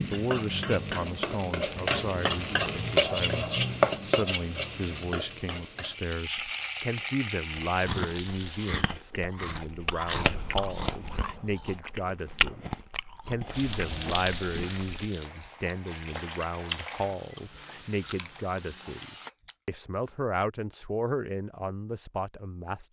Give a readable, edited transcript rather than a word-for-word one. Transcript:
The word of step on the stones outside reduced into silence. Suddenly, his voice came up the stairs. Can see them library museums standing in the round halls, naked goddesses. Can see them library museums standing in the round halls, naked goddesses. They smelt her out and swore her in on the spot a master.